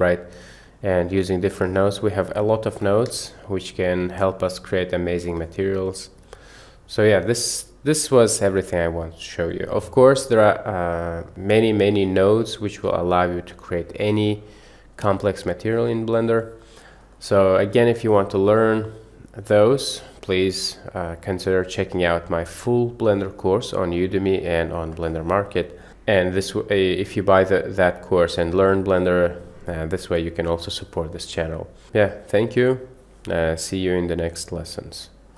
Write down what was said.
right? And using different nodes, we have a lot of nodes which can help us create amazing materials. So yeah, this was everything I want to show you. Of course, there are many nodes which will allow you to create any complex material in Blender. So again, if you want to learn those, please consider checking out my full Blender course on Udemy and on Blender Market. And this way, if you buy that course and learn Blender, this way you can also support this channel. Yeah, thank you. See you in the next lessons.